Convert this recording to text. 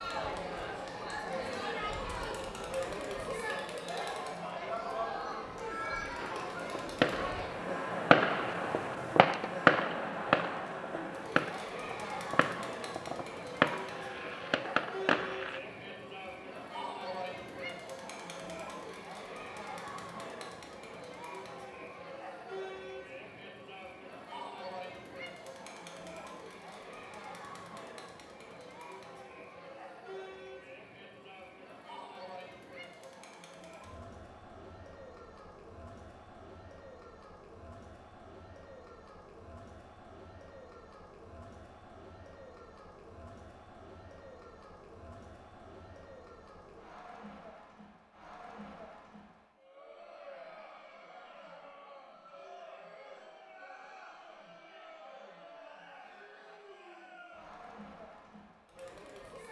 (no speech)